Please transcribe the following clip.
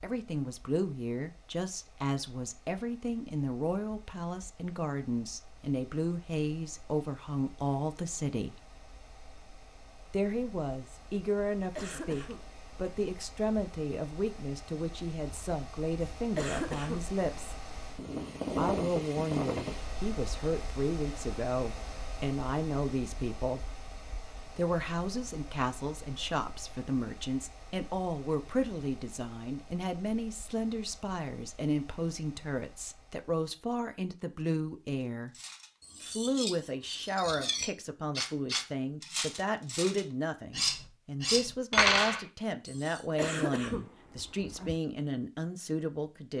Everything was blue here, just as was everything in the royal palace and gardens, and a blue haze overhung all the city. There he was, eager enough to speak, but the extremity of weakness to which he had sunk laid a finger upon his lips. I will warn you, he was hurt 3 weeks ago, and I know these people. There were houses and castles and shops for the merchants, and all were prettily designed and had many slender spires and imposing turrets that rose far into the blue air. Flew with a shower of kicks upon the foolish thing, but that booted nothing. And this was my last attempt in that way in London, the streets being in an unsuitable condition.